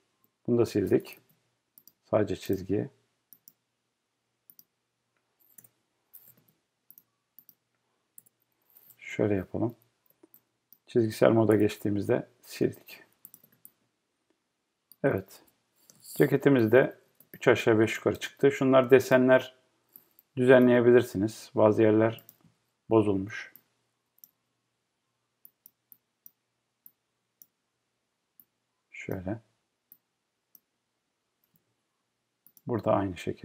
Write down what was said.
Bunu da sildik. Sadece çizgi. Şöyle yapalım. Çizgisel moda geçtiğimizde sildik. Evet. Ceketimiz de 3 aşağı 5 yukarı çıktı. Şunlar desenler düzenleyebilirsiniz. Bazı yerler bozulmuş. Şöyle. Burada aynı şekilde.